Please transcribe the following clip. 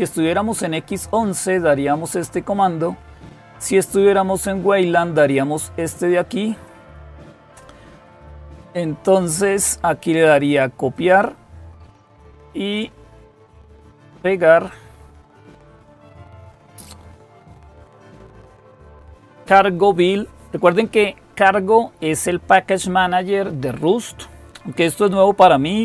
Si estuviéramos en X11 daríamos este comando. Si estuviéramos en Wayland daríamos este de aquí. Entonces aquí le daría copiar y pegar. Cargo build. Recuerden que Cargo es el package manager de Rust, aunque esto es nuevo para mí.